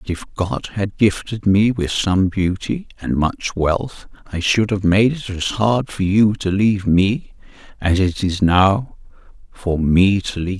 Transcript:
If God had gifted me with some beauty and much wealth, I should have made it as hard for you to leave me as it is now for me to leave